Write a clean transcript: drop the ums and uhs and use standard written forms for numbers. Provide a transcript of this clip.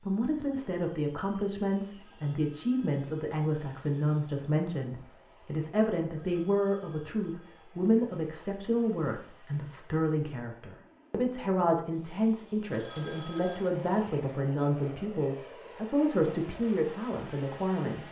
From what has been said of the accomplishments and the achievements of the Anglo-Saxon nuns just mentioned, it is evident that they were, of a truth, women of exceptional worth and of sterling character. Exhibits Herod's intense interest in the intellectual advancement of her nuns and pupils, as well as her superior talent and acquirements.